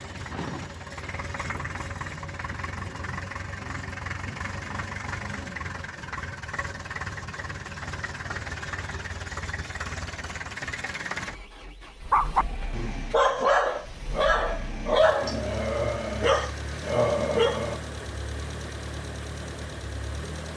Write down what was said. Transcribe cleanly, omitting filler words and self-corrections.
(no speech)